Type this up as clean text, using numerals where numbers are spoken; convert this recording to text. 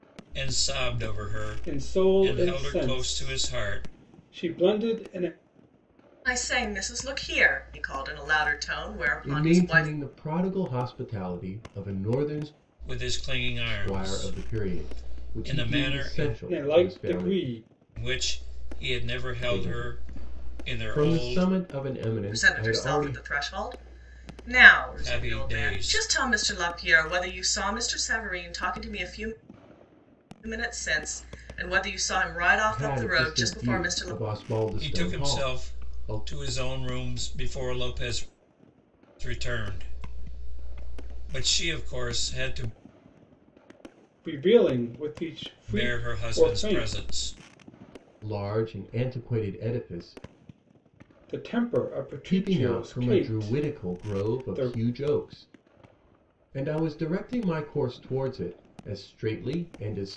and sobbed over her, in soul and held her close to his heart. She blundered and... I sang, Mrs. Look here, he called in a louder tone, whereupon his wife... maintaining the prodigal hospitality of a northern... with his clinging arms, squire of the period, which in a manner and like degree, which he had never held her in their from old... the summit of an eminence, presented herself at the threshold. Now, resumed the old man, just tell Mr. Lapierre whether you saw Mr. Savareen talking to me a few minutes since, and whether you saw him ride off up the road just before Mr. Lapierre... He took himself to his own rooms before Lopez returned. But she, of course, had to revealing with each bear her husband's presence. Large and antiquated edifice, the temper of Petruchio's from a druidical grove of huge oaks, and I was directing my course towards it as straightly and as